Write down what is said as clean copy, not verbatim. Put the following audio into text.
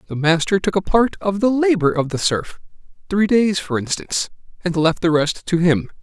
The master took a part of the labor of the serf, 3 days for instance, and left the rest to him.